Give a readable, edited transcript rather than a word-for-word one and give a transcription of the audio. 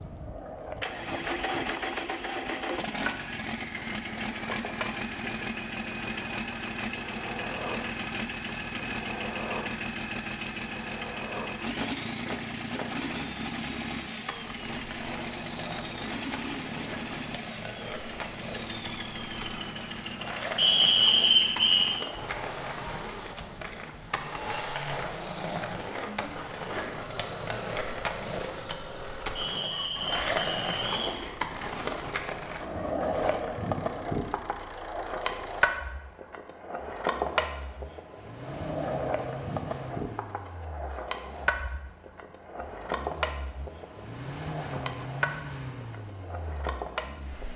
(no speech)